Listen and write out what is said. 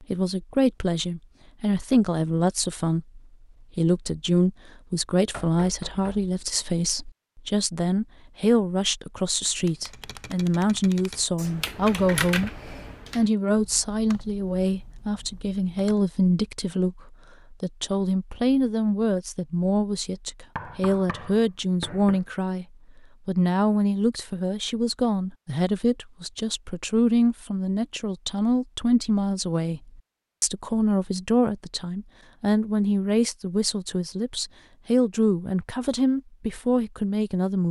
It was a great pleasure, and I think I'll have lots of fun." He looked at June, whose grateful eyes had hardly left his face. Just then, Hale rushed across the street, and the mountain youth saw him. "I'll go home." And he rode silently away, after giving Hale a vindictive look that told him plainer than words that more was yet to come. Hale had heard June's warning cry, but now when he looked for her, she was gone. The head of it was just protruding from the natural tunnel 20 miles away. It's the corner of his door at the time, and when he raised the whistle to his lips, Hale drew and covered him before he could make another move.